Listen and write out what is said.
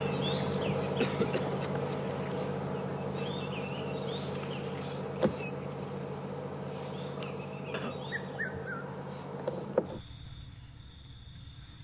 (no speech)